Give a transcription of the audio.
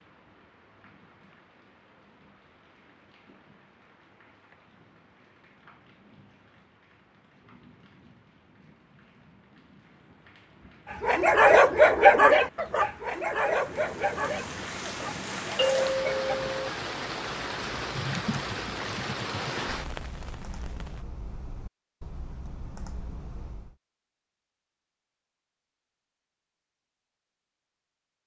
(no speech)